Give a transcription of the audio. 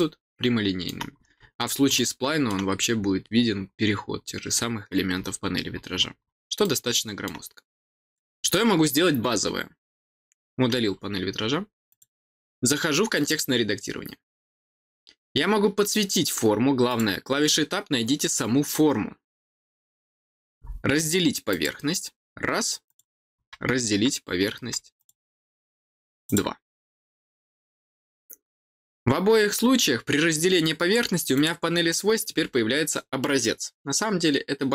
будут прямолинейными. А в случае сплайна он вообще будет виден переход тех же самых элементов панели витража, что достаточно громоздко. Что я могу сделать базовое? Удалил панель витража. Захожу в контекстное редактирование. Я могу подсветить форму. Главное, клавишей Tab найдите саму форму. Разделить поверхность. Раз. Разделить поверхность. 2. В обоих случаях при разделении поверхности у меня в панели свойств теперь появляется образец. На самом деле это